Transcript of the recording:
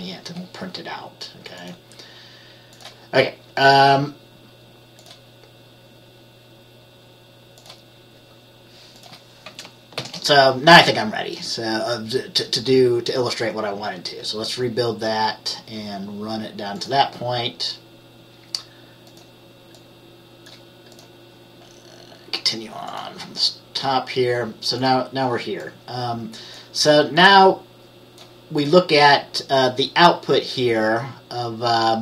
Yeah, it didn't print it out. Okay. So now I think I'm ready. So to illustrate what I wanted to. So let's rebuild that and run it down to that point. Continue on from the top here. So now we're here. So now we look at the output here of